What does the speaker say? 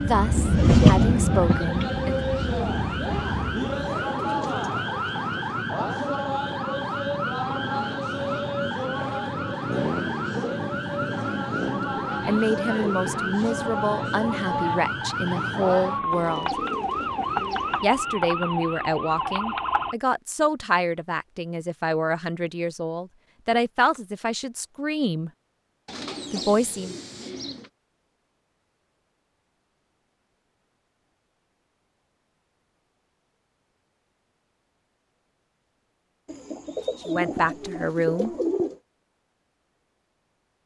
Thus, having spoken, and made him the most miserable, unhappy wretch in the whole world. Yesterday, when we were out walking, I got so tired of acting as if I were 100 years old that I felt as if I should scream. The boy seemed She went back to her room